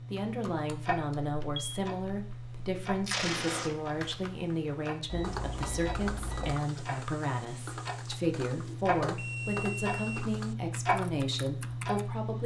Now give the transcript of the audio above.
The underlying phenomena were similar, the difference consisting largely in the arrangement of the circuits and apparatus. Figure 4, with its accompanying explanation, will probably